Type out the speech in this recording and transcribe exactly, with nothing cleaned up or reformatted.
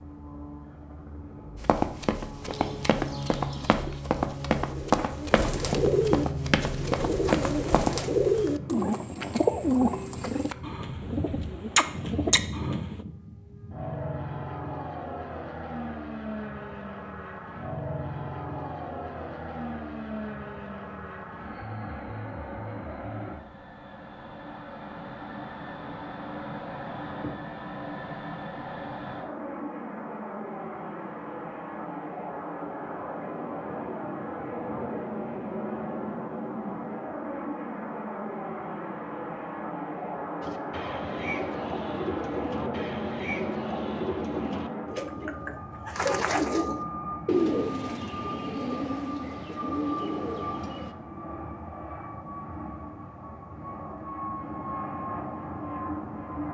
(no speech)